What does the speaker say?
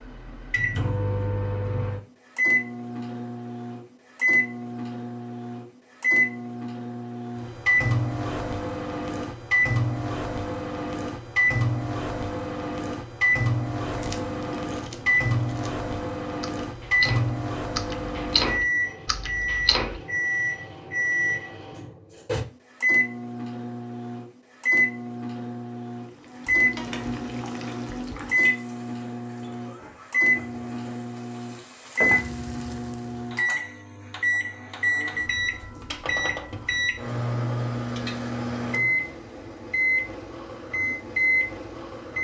(no speech)